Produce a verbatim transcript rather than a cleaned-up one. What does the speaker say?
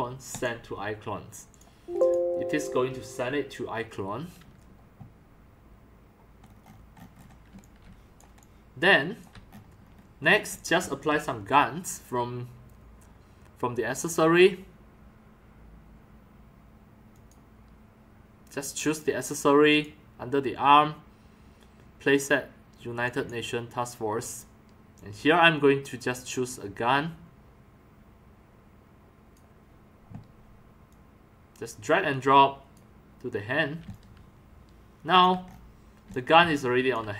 send to iClone. It is going to send it to iClone. Then next, just apply some guns from from the accessory. Just choose the accessory under the arm, place at United Nations Task Force, and here I'm going to just choose a gun. Just drag and drop to the hand. Now the gun is already on the